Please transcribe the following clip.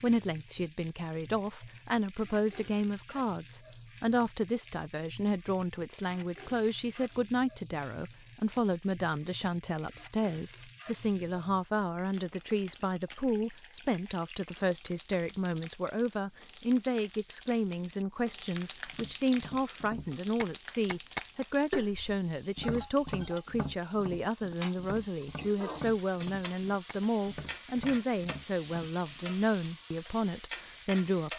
when at length she had been carried off, Anna proposed a game of cards, and after this diversion had drawn to its languid close, she said good night to Darrow and followed Madame de Chantelle upstairs. The singular half-hour under the trees by the pool, spent, after the first hysteric moments were over, in vague exclaimings and questions which seemed half frightened and all at sea, had gradually shown her that she was talking to a creature wholly other than the Rosalie who had so well known and loved them all, and whom they had so well loved and known. Upon it, then drew up